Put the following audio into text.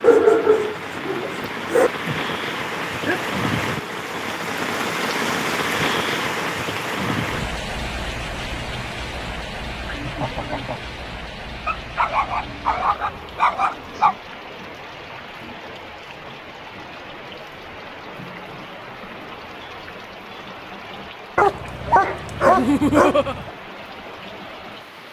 (no speech)